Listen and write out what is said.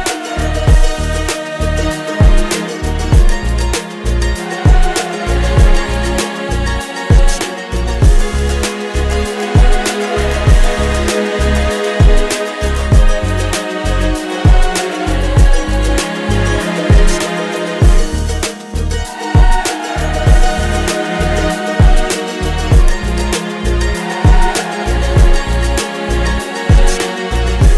(no speech)